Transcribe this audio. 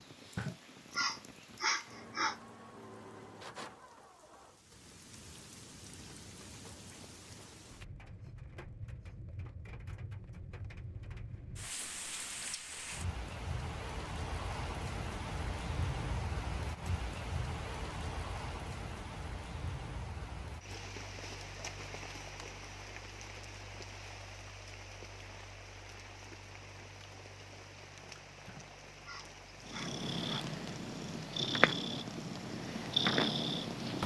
(no speech)